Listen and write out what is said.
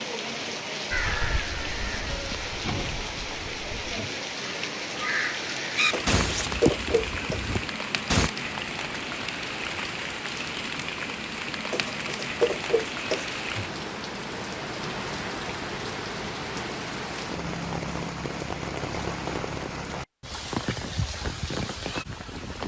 (no speech)